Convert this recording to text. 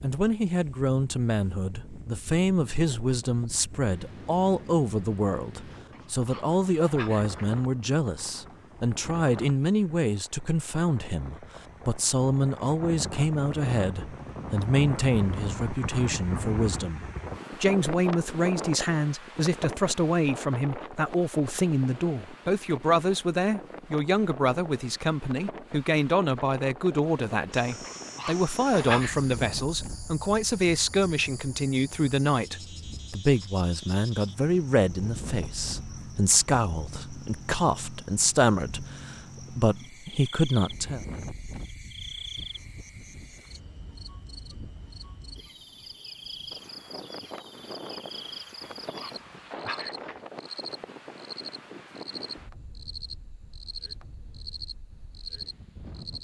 And when he had grown to manhood, the fame of his wisdom spread all over the world, so that all the other wise men were jealous, and tried in many ways to confound him. But Solomon always came out ahead, and maintained his reputation for wisdom. James Weymouth raised his hand as if to thrust away from him that awful thing in the door. Both your brothers were there, your younger brother with his company, who gained honour by their good order that day. They were fired on from the vessels, and quite severe skirmishing continued through the night. The big wise man got very red in the face, and scowled, and coughed, and stammered, but he could not tell.